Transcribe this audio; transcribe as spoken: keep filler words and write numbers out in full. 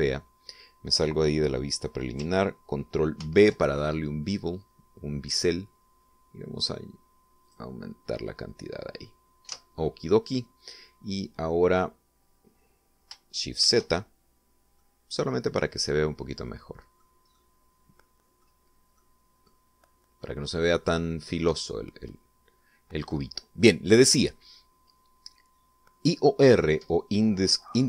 fea. Me salgo ahí de la vista preliminar, control B para darle un bevel, un bisel, y vamos a aumentar la cantidad ahí. Okidoki. Y ahora Shift Z, solamente para que se vea un poquito mejor. Para que no se vea tan filoso el, el, el cubito. Bien, le decía. I O R o Index